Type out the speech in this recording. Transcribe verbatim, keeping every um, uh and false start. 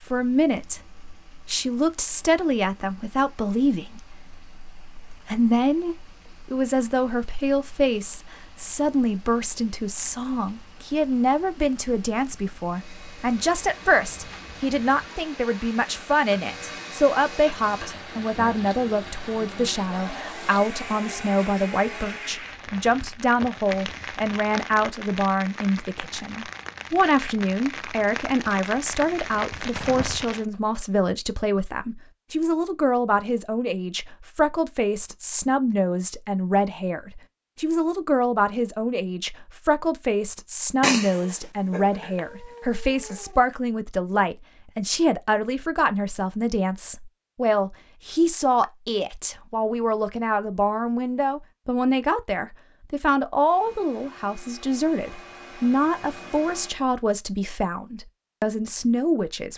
For a minute she looked steadily at them without believing, and then it was as though her pale face suddenly burst into song. He had never been to a dance before, and just at first he did not think there would be much fun in it. So up they hopped, and without another look towards the shadow out on the snow by the white birch, jumped down the hole and ran out of the barn into the kitchen. One afternoon Eric and Ivra started out for the Forest Children's moss village to play with them. She was a little girl about his own age, freckled-faced, snub-nosed, and red-haired. She was a little girl about his own age, freckled-faced, snub-nosed, and red-haired. Her face was sparkling with delight, and she had utterly forgotten herself in the dance. Well, he saw it while we were looking out of the barn window, but when they got there, they found all the little houses deserted. Not a forest child was to be found. A dozen snow witches